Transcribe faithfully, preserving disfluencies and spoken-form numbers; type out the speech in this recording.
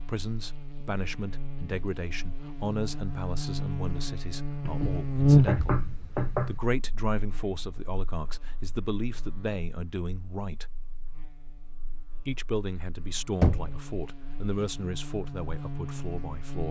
Prisons, banishment and degradation, honors and palaces and wonder cities are all incidental. The great driving force of the oligarchs is the belief that they are doing right. Each building had to be stormed like a fort, and the mercenaries fought their way upward floor by floor.